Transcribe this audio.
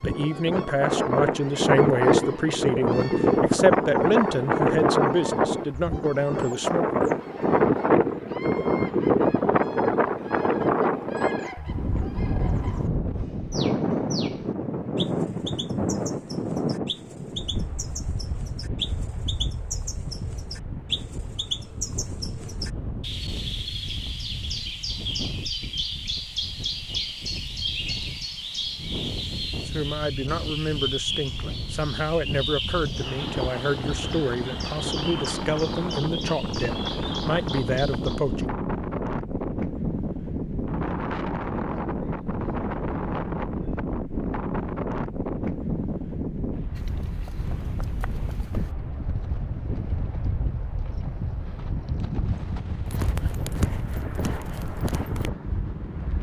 The evening passed much in the same way as the preceding one, except that Linton, who had some business, did not go down to the smoke room. Whom I do not remember distinctly. Somehow it never occurred to me till I heard your story that possibly the skeleton in the chalk pit might be that of the poaching.